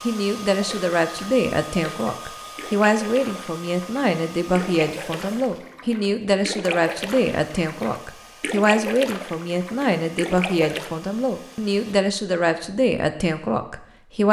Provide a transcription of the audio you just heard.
He knew that I should arrive today at 10 o'clock. He was waiting for me at 9 at the Barrière de Fontainebleau. He knew that I should arrive today at 10 o'clock. He was waiting for me at 9 at the Barrière de Fontainebleau. He knew that I should arrive today at 10 o'clock.